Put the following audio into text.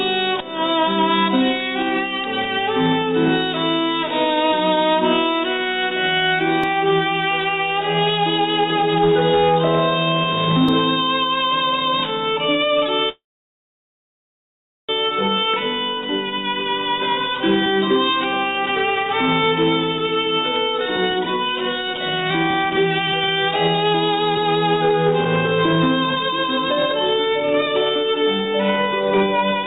(no speech)